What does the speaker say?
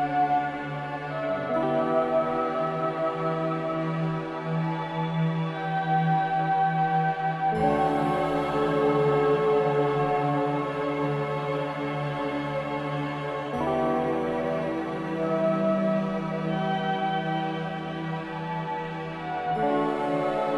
(no speech)